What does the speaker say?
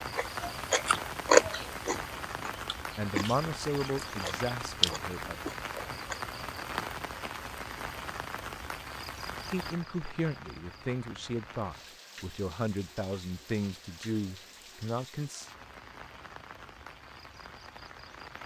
And the monosyllable exasperated her. Speaking incoherently with things which she had thought, with your 100,000 things to do, cannot